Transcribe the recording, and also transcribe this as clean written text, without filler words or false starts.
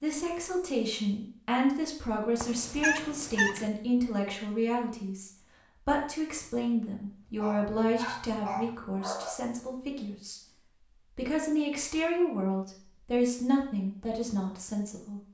This exaltation and this progress are spiritual states and intellectual realities, but to explain them you are obliged to have recourse to sensible figures, because in the exterior world there is nothing that is not sensible.